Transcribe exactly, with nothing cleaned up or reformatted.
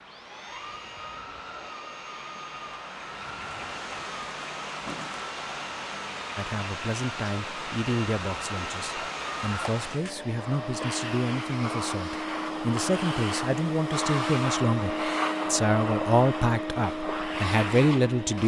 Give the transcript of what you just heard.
I'd have a pleasant time eating their box lunches. In the first place, we have no business to do anything of the sort. In the second place, I didn't want to stay here much longer. Sarah were all packed up and had very little to do